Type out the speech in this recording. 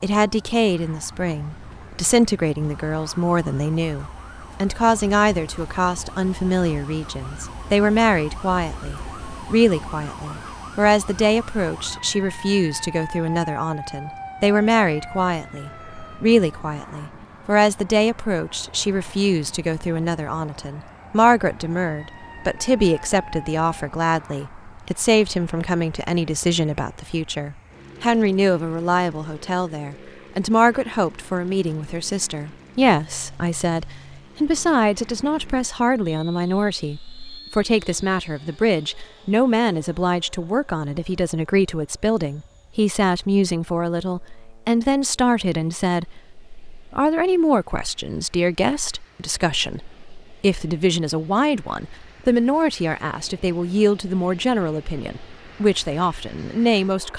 It had decayed in the spring, disintegrating the girls more than they knew, and causing either to accost unfamiliar regions. They were married quietly, really quietly, for as the day approached, she refused to go through another Oniton. They were married quietly, really quietly, for as the day approached, she refused to go through another Oniton. Margaret demurred, but Tibby accepted the offer gladly. It saved him from coming to any decision about the future. Henry knew of a reliable hotel there, and Margaret hoped for a meeting with her sister. "Yes," I said, "and besides, it does not press hardly on the minority. For take this matter of the bridge, no man is obliged to work on it if he doesn't agree to its building." He sat musing for a little, and then started and said, "Are there any more questions, dear guest? Discussion. If the division is a wide one, the minority are asked if they will yield to the more general opinion, which they often, nay, most